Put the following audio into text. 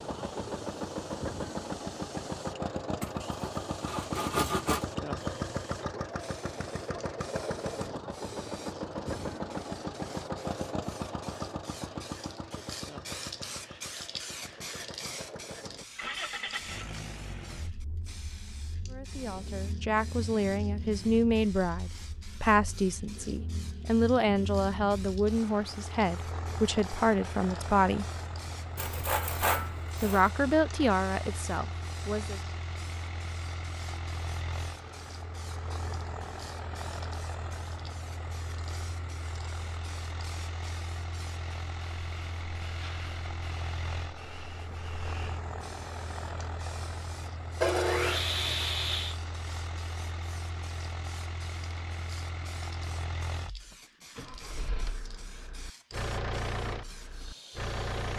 At the altar, Jack was leering at his new-made bride, past decency, and little Angela held the wooden horse's head, which had parted from its body. The rocker-built tiara itself was